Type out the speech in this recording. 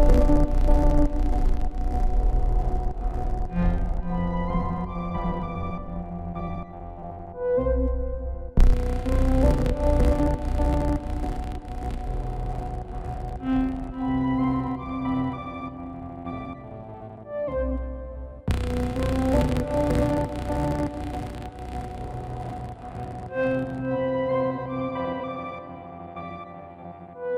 (no speech)